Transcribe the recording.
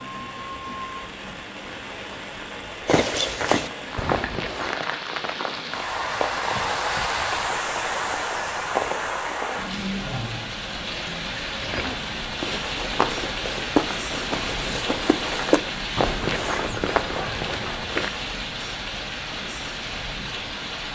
(no speech)